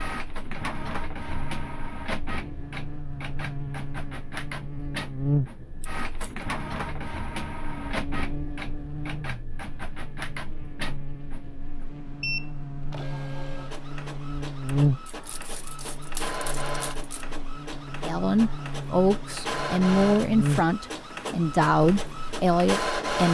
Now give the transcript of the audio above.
Allen, Oakes, and Moore in front, and Dowd, Elliott,